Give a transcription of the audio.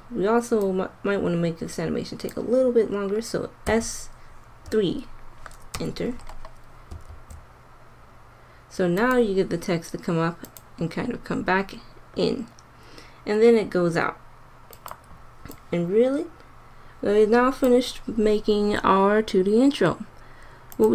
We also might want to make this animation take a little bit longer, so S3, enter. So now you get the text to come up and kind of come back in, and then it goes out. And really, we've now finished making our 2D intro.